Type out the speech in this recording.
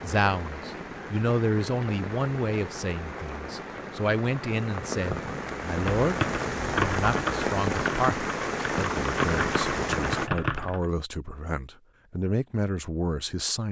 Zounds, you know there is only one way of saying things, so I went in and said, "My lord, I'm not the strongest part." Spud got offense, which he was quite powerless to prevent, and to make matters worse his sign